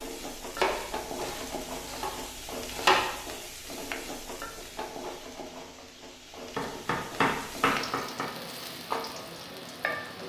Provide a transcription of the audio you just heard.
(no speech)